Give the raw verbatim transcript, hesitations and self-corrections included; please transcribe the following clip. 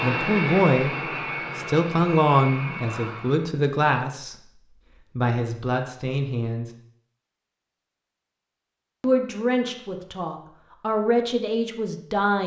The poor boy still clung on as if glued to the glass by his blood-stained hands. We were drenched with talk. Our wretched age was dying.